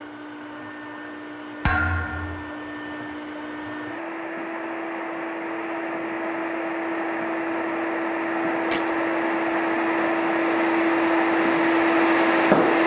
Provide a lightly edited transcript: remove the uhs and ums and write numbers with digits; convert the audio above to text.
(no speech)